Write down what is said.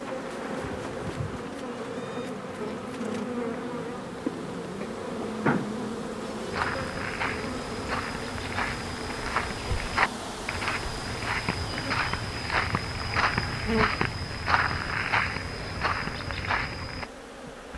(no speech)